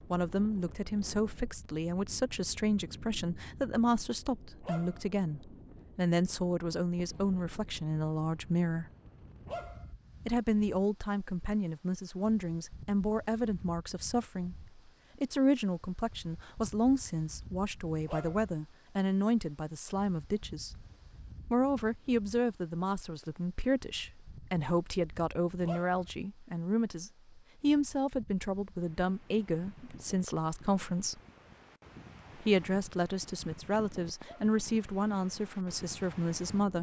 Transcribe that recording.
One of them looked at him so fixedly and with such a strange expression that the master stopped and looked again, and then saw it was only his own reflection in a large mirror. It had been the old-time companion of Mrs. Wandering's and bore evident marks of suffering. Its original complexion was long since washed away by the weather and anointed by the slime of ditches. Moreover, he observed that the master was looking peartish, and hoped he had got over the neuralgy and rheumatism. He himself had been troubled with a dumb ague since last conference. He addressed letters to Smith's relatives and received one answer from a sister of Melissa's mother,